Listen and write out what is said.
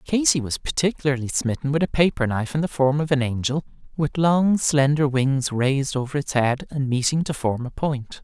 Casey was particularly smitten with a paper knife in the form of an angel, with long, slender wings raised over its head and meeting to form a point.